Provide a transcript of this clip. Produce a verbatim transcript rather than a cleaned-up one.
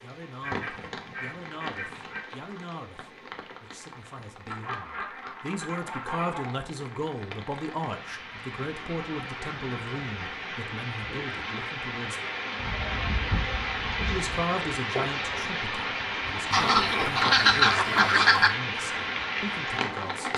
Yellow Nareth, Yellow Nareth, Yellow Nareth, which signifies beyond. These words be carved in letters of gold above the arch of the great portal of the Temple of Rune that men have builded looking towards them. It is carved as a giant trumpeter that is carved in the woods that is in the speaking to the gods,